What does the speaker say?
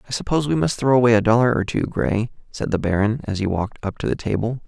"I suppose we must throw away $1 or $2, Gray," said the Baron as he walked up to the table.